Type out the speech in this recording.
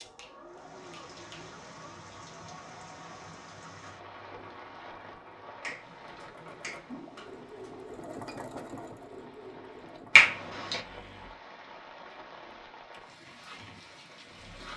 (no speech)